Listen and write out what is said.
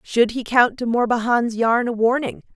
Should he count de Morbihan's yarn a warning?